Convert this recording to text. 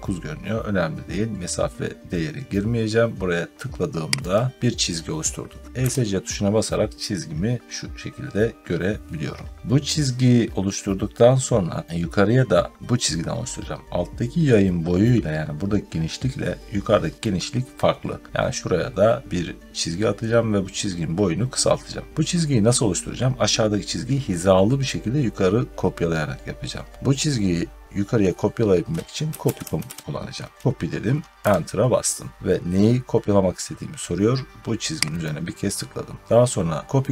9 görünüyor. Önemli değil. Mesafe değeri girmeyeceğim. Buraya tıkladığımda bir çizgi oluşturduk. ESC tuşuna basarak çizgimi şu şekilde görebiliyorum. Bu çizgiyi oluşturduktan sonra yukarıya da bu çizgiden oluşturacağım. Alttaki yayın boyuyla, yani buradaki genişlikle yukarıdaki genişlik farklı. Yani şuraya da bir çizgi atacağım ve bu çizginin boyunu kısaltacağım. Bu çizgiyi nasıl oluşturacağım? Aşağıdaki çizgiyi hizalı bir şekilde yukarı kopyalayarak yapacağım. Bu çizgiyi yukarıya kopyalayabilmek için copy kullanacağım. Copy dedim, Enter'a bastım ve neyi kopyalamak istediğimi soruyor. Bu çizginin üzerine bir kez tıkladım. Daha sonra copy